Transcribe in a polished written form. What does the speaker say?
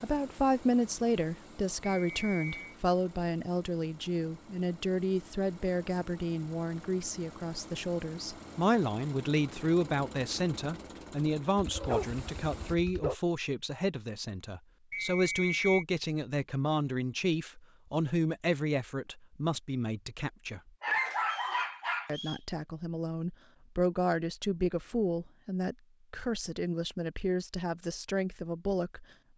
About 5 minutes later, Desgas returned, followed by an elderly Jew in a dirty, threadbare gabardine worn greasy across the shoulders. My line would lead through about their centre, and the advance squadron to cut 3 or 4 ships ahead of their centre, so as to ensure getting at their commander-in-chief, on whom every effort must be made to capture. I'd not tackle him alone. Brogard is too big a fool, and that cursed Englishman appears to have the strength of a bullock.